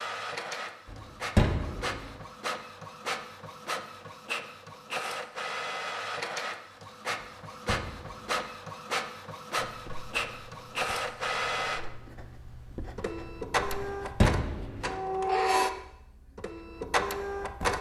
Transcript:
(no speech)